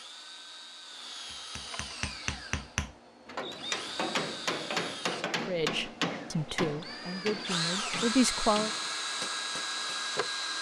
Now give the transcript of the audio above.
Bridge. Some 2 and good humor with these qualities.